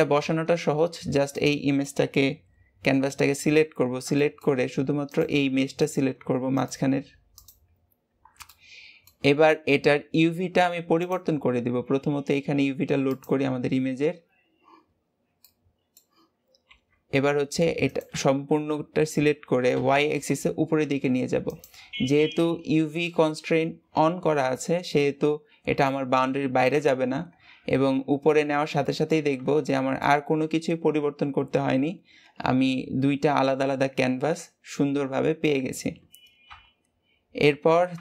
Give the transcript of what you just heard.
বসানোটা সহজ, জাস্ট এই ইমেজটাকে ক্যানভাসটাকে সিলেক্ট করব, সিলেক্ট করে শুধুমাত্র এই ইমেজটা সিলেক্ট করব মাঝখানের। এবার এটার ইউভিটা আমি পরিবর্তন করে দিব। প্রথমত এখানে ইউভিটা লোড করি আমাদের ইমেজের। এবার হচ্ছে এটা সম্পূর্ণটা সিলেক্ট করে ওয়াই অ্যাক্সিসে উপরের দিকে নিয়ে যাব। যেহেতু ইউভি কনস্ট্রেন্ট অন করা আছে সেহেতু এটা আমার বাউন্ডারির বাইরে যাবে না, এবং উপরে নেওয়ার সাথে সাথেই দেখব যে আমার আর কোনো কিছুই পরিবর্তন করতে হয়নি, আমি দুইটা আলাদা আলাদা ক্যানভাস সুন্দরভাবে পেয়ে গেছি। এরপর